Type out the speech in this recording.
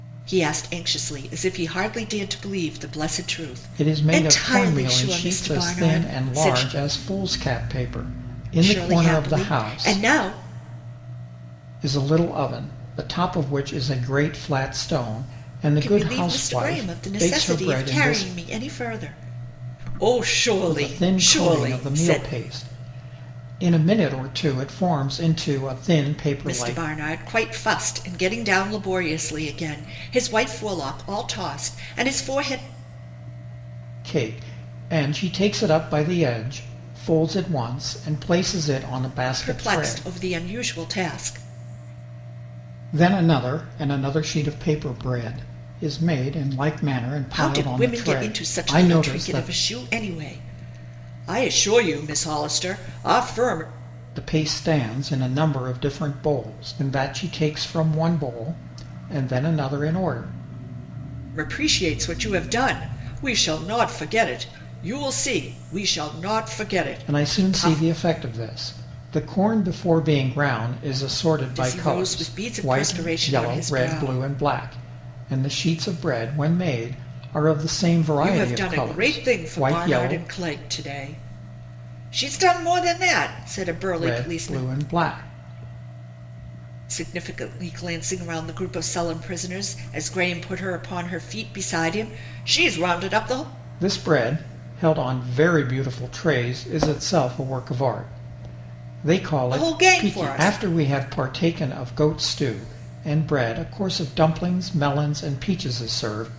he asked anxiously, as if he hardly dared to believe the blessed truth. It is made of cornmeal in sheets as thin and large as foolscap paper. In the corner of the house and now is a little oven, the top of which is a great flat stone, and the good housewife bakes her bread in this me any further. Oh, surely, the thin coating of the meal paste. In a minute or two it forms into a thin paper-like. Mr. Barnard, quite fussed and getting down laboriously again, his white forelock all tossed, and his forehead cake, and she takes it up by the edge, folds it once, and places it on a basket perplexed over the unusual task. Then another and another sheet of paper bread is made in like manner and piled on the tray. How did women get into such a little trinket of a shoe anyway? I assure you, Miss Hollister, our firm... The paste stands in a number of different bowls, and that she takes from one bowl, and then another in order. Appreciates what you have done. We shall not forget it. You will see, we shall not forget it. And I soon see the effect of this. The corn before being ground is assorted by colors, with beads of white, yellow, red, blue, and black, and the sheets of bread, when made, are of the same variety of colors. You have done a great thing for Barnard and Clegg today. She's done more than that, said a burly policeman. Blue, and black. Significantly glancing around the group of sullen prisoners as Graham put her upon her feet beside him. She's rounded up the whole... This bread, held on very beautiful trays, is itself a work of art. They call it the whole gang for us. After we have partaken of goat stew and bread, a course of dumplings, melons, and peaches is served,